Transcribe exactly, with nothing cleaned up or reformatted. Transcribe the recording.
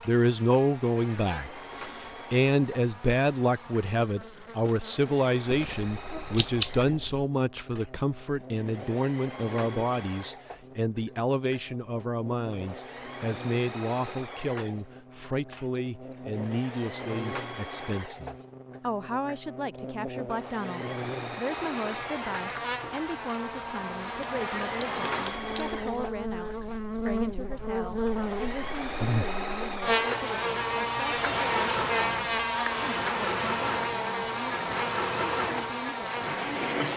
There is no going back. And as bad luck would have it, our civilization, which has done so much for the comfort and adornment of our bodies and the elevation of our minds, has made lawful killing frightfully and needlessly expensive. Oh, how I should like to capture Black Donald. There's my horse, goodbye. And before Missus Condiment could raise another objection, Capitola ran out, sprang into her saddle, and whistling cheerily down the hill took the river as fast as her horse could fly. And there was no doubt that when she moved back, she was going to be in the horse car.